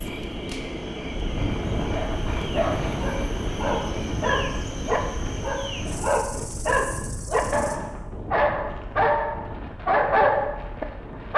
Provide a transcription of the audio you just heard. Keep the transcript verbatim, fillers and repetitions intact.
(no speech)